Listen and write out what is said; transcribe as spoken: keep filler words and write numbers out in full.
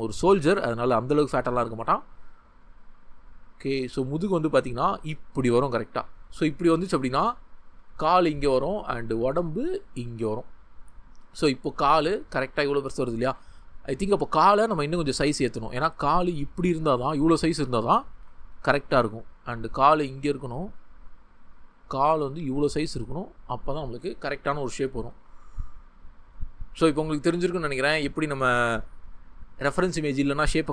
ஒரு சோல்ஜர், அதனால் அந்தளவுக்கு ஃபேட்டெல்லாம் இருக்க மாட்டான். ஓகே, ஸோ முதுகு வந்து பார்த்திங்கன்னா இப்படி வரும் கரெக்டாக. ஸோ இப்படி வந்துச்சு அப்படின்னா கால் இங்கே வரும் அண்டு உடம்பு இங்கே வரும். ஸோ இப்போ கால் கரெக்டாக இவ்வளோ பெருசு வருது இல்லையா? ஐ திங்க் அப்போ காலை நம்ம இன்னும் கொஞ்சம் சைஸ் ஏற்றணும். ஏன்னா கால் இப்படி இருந்தால் தான், இவ்வளோ சைஸ் இருந்தால் தான் கரெக்டாக இருக்கும். அண்டு கால் இங்கே இருக்கணும், கால் வந்து இவ்வளோ சைஸ் இருக்கணும். அப்போ தான் நம்மளுக்கு கரெக்டான ஒரு ஷேப் வரும். ஸோ இப்போ உங்களுக்கு தெரிஞ்சிருக்குன்னு நினைக்கிறேன் எப்படி நம்ம ரெஃபரன்ஸ் இமேஜ் இல்லைனா ஷேப்